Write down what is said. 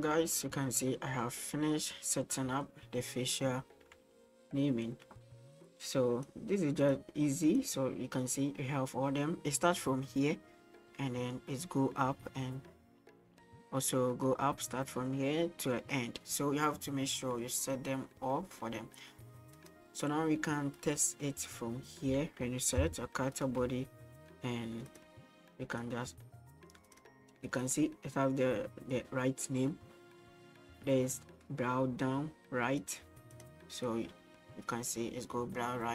Guys, you can see I have finished setting up the facial naming. So this is just easy. So you can see you have all them. It starts from here and then it's go up and also go up, start from here to the end. So you have to make sure you set them all for them. So now we can test it from here. When you select a character body, and you can see it have the right name. There is brow down right, so you can see it's go brow right.